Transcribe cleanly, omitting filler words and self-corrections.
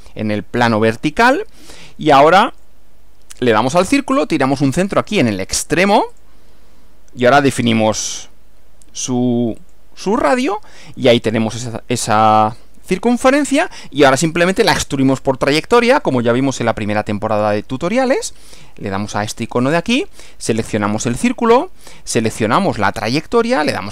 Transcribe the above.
en el plano vertical, y ahora le damos al círculo, tiramos un centro aquí en el extremo, y ahora definimos su radio, y ahí tenemos esa circunferencia, y ahora simplemente la extruimos por trayectoria, como ya vimos en la primera temporada de tutoriales. Le damos a este icono de aquí, seleccionamos el círculo, seleccionamos la trayectoria, le damos